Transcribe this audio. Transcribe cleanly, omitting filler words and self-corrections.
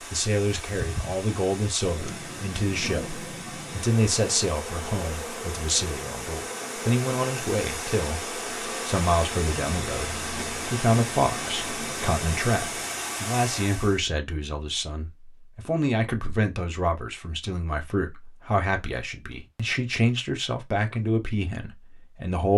The sailors carried all the gold and silver into the ship, and then they set sail for home with Vasily on board. Then he went on his way till, some miles further down the road, he found a fox caught in a trap. At last the emperor said to his eldest son, "If only I could prevent those robbers from stealing my fruit, how happy I should be." And she changed herself back into a peahen, and the whole